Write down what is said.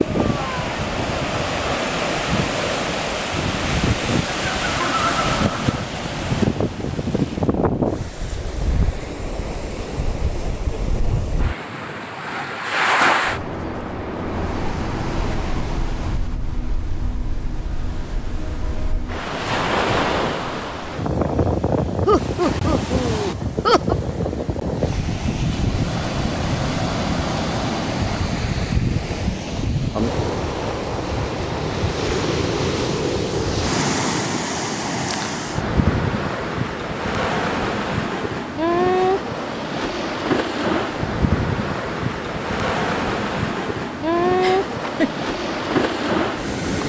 (no speech)